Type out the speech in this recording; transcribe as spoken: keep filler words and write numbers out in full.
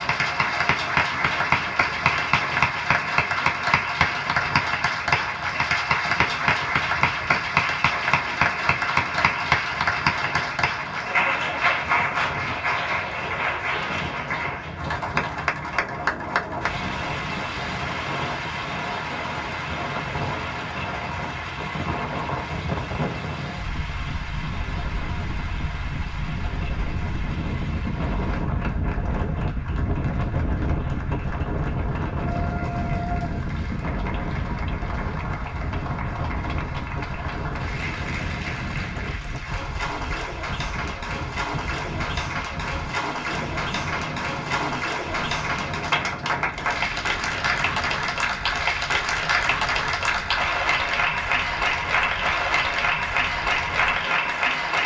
(no speech)